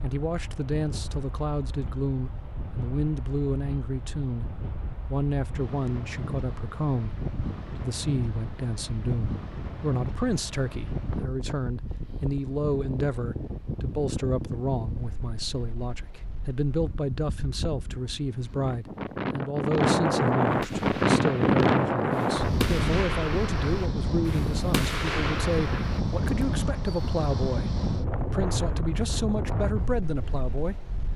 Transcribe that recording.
And he watched the dance till the clouds did gloom, and the wind blew an angry tune. One after one she caught up her comb, to the sea went dancing doom. "You are not a prince, Turkey," I returned, in the low endeavor to bolster up the wrong with my silly logic. It had been built by Duff himself to receive his bride, and although since enlarged, was still a very little house. Therefore, if I were to do what was rude and dishonest, people would say, "What could you expect of a ploughboy? A prince ought to be just so much better bred than a ploughboy."